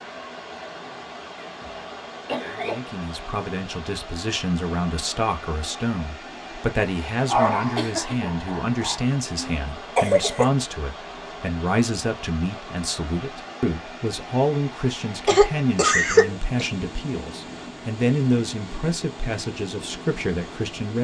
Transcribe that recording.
Making these providential dispositions around a stalk or a stone, but that he has one under his hand who understands his hand and responds to it, and rises up to meet and salute it? Truth was all in Christian's companionship and impassioned appeals, and then in those impressive passages of Scripture that Christian read.